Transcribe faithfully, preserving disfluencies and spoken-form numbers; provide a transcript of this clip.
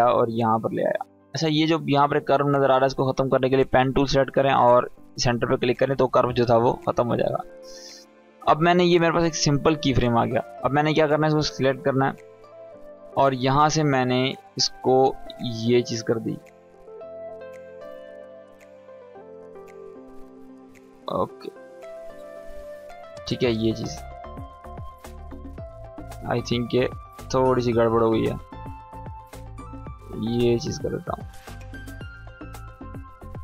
और यहाँ पर ले आया। अच्छा, ये जो यहाँ पर कर्व नजर आ रहा है इसको खत्म करने के लिए पेन टूल सेलेक्ट करें और सेंटर पे क्लिक करें तो कर्व जो था वो खत्म हो जाएगा। अब मैंने ये मेरे पास एक सिंपल की फ्रेम आ गया। अब मैंने क्या करना है, इसको सिलेक्ट करना है और यहाँ से मैंने इसको ये चीज कर दी। ओके ठीक है, ये चीज आई थिंक ये थोड़ी सी गड़बड़ हो गई है, ये चीज कर देता हूँ।